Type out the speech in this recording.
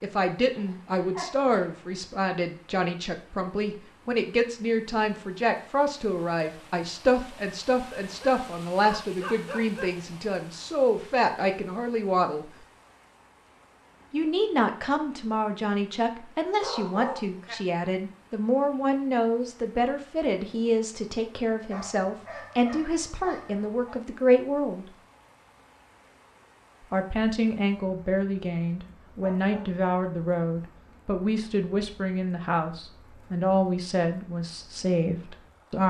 "If I didn't, I would starve," responded Johnny Chuck promptly. "When it gets near time for Jack Frost to arrive, I stuff and stuff and stuff on the last of the good green things until I'm so fat I can hardly waddle." "You need not come tomorrow, Johnny Chuck, unless you want to," she added. "The more one knows, the better fitted he is to take care of himself and do his part in the work of the great world." Our panting ankle barely gained when night devoured the road, but we stood whispering in the house, and all we said was "saved."